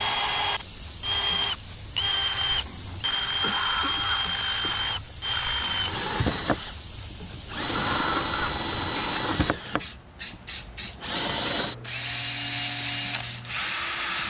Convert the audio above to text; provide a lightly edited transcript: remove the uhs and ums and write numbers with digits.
(no speech)